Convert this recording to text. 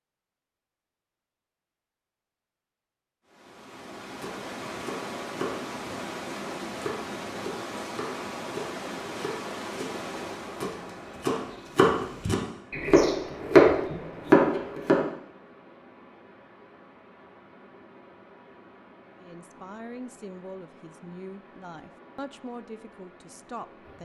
Inspiring symbol of his new life. Much more difficult to stop